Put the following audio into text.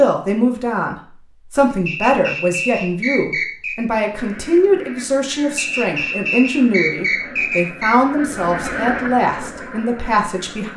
Still, they moved on. Something better was yet in view, and by a continued exertion of strength and ingenuity, they found themselves at last in the passage behind.